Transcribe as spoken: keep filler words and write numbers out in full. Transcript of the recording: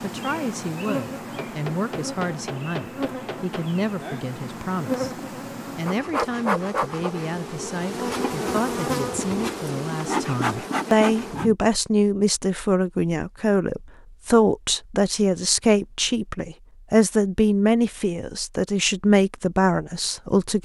But try as he would, and work as hard as he might, he could never forget his promise. And every time he let the baby out of his sight, he thought that he had seen it for the last time. They who best knew Mister Furugunyaukolu thought that he had escaped cheaply, as there had been many fears that he should make the Baroness altogether